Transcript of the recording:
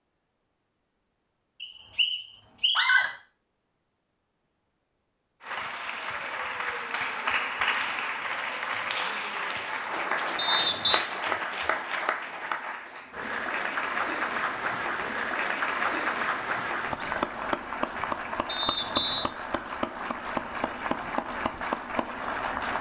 (no speech)